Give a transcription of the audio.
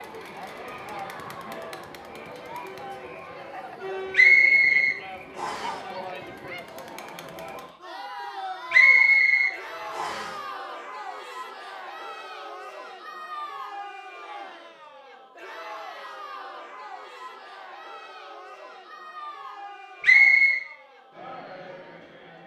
(no speech)